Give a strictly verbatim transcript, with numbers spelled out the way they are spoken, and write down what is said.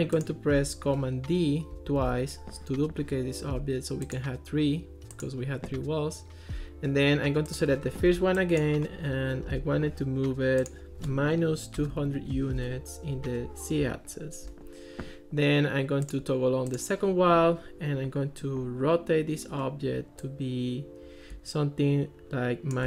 I'm going to press Command D twice to duplicate this object so we can have three, because we have three walls. And then I'm going to select the first one again, and I wanted to move it minus two hundred units in the Z-axis. Then I'm going to toggle on the second wall, and I'm going to rotate this object to be something like minus